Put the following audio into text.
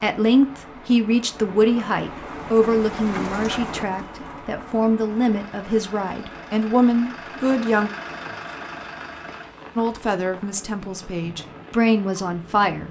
At length he reached the woody height overlooking the marshy tract that formed the limit of his ride. And woman, good young old feather of Miss Temple's page, brain was on fire.